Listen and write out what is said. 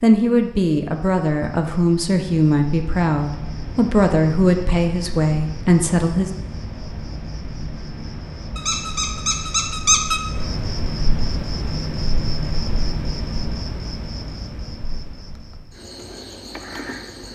Then he would be a brother of whom Sir Hugh might be proud, a brother who would pay his way and settle his...